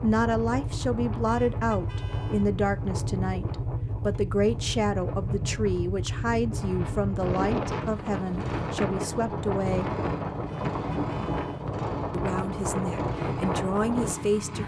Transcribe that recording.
Not a life shall be blotted out in the darkness tonight, but the great shadow of the tree which hides you from the light of heaven shall be swept away. Around his neck, and drawing his face to